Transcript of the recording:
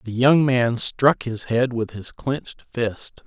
The young man struck his head with his clenched fist.